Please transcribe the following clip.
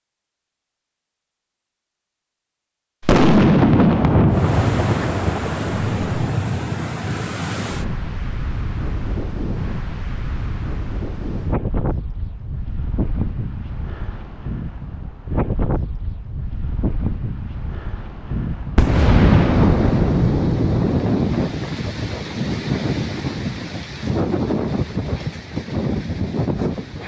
(no speech)